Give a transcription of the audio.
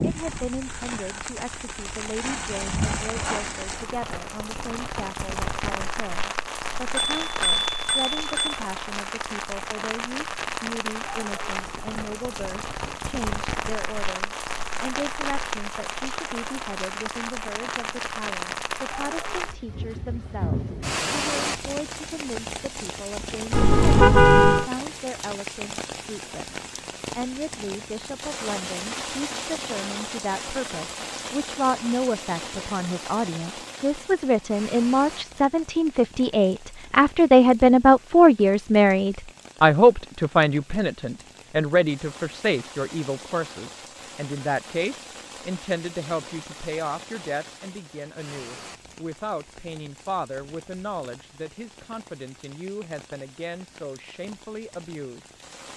It had been intended to execute the Lady Jane and Lord Guilford together on the same scaffold at Tower Hill, but the council, dreading the compassion of the people for their youth, beauty, innocence, and noble birth, changed their orders, and gave directions that she should be beheaded within the verge of the tower. The Protestant teachers themselves, who were employed to convince the people of Jane's innocence, found their eloquence fruitless, and Ridley, Bishop of London, preached a sermon to that purpose, which wrought no effect upon his audience. This was written in March 1758, after they had been about 4 years married. I hoped to find you penitent and ready to forsake your evil courses, and in that case, intended to help you to pay off your debts and begin anew, without paining Father with the knowledge that his confidence in you has been again so shamefully abused.